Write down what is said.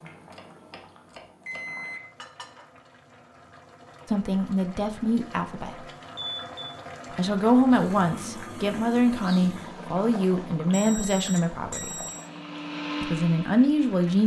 Something in the deaf mute alphabet. I shall go home at once, get Mother and Connie, follow you, and demand possession of my property. It was in an unusually genial